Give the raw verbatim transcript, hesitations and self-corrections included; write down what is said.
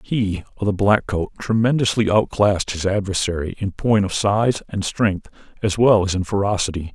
He, of the black coat, tremendously outclassed his adversary in point of size and strength, as well as in ferocity.